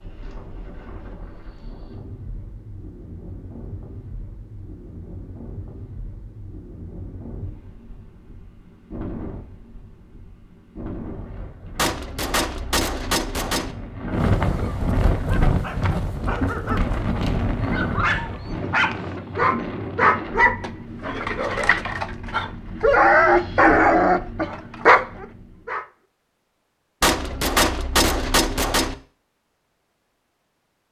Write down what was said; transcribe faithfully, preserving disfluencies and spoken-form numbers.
(no speech)